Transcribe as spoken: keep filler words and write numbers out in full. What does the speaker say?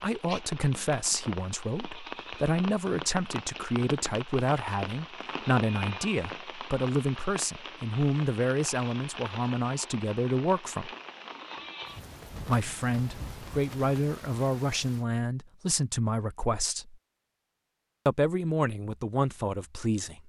"I ought to confess," he once wrote, "that I never attempted to create a type without having, not an idea, but a living person in whom the various elements were harmonized together to work from." My friend, great writer of our Russian land, listen to my request. Up every morning with the one thought of pleasing.